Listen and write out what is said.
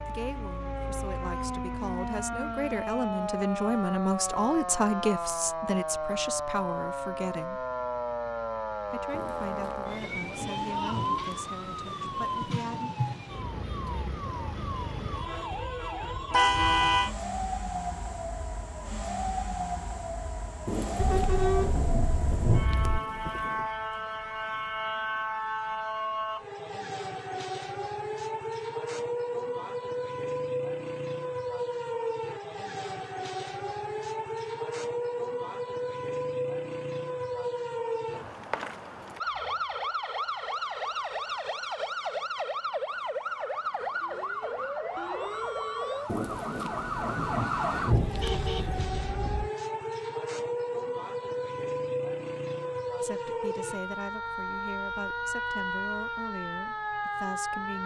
The gay world, for so it likes to be called, has no greater element of enjoyment amongst all its high gifts than its precious power of forgetting. I tried to find out the whereabouts of the amount of this heritage, but with the except it be to say that I look for you here about September or earlier, if that's convenient.